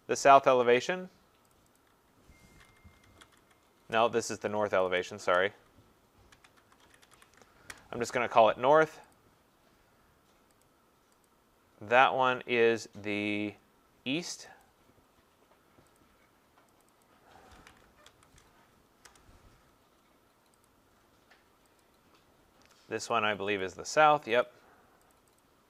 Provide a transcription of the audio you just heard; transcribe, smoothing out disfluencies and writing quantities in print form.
the south elevation. No, this is the north elevation, sorry. I'm just going to call it north. That one is the east. This one I believe is the south, yep.